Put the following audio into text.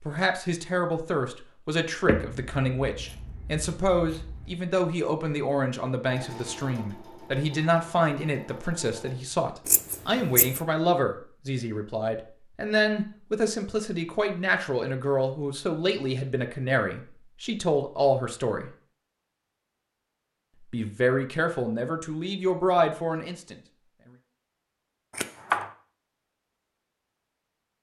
Perhaps his terrible thirst was a trick of the cunning witch, and suppose, even though he opened the orange on the banks of the stream, that he did not find in it the princess that he sought. "I am waiting for my lover," Zizi replied, and then, with a simplicity quite natural in a girl who so lately had been a canary, she told all her story. "Be very careful never to leave your bride for an instant.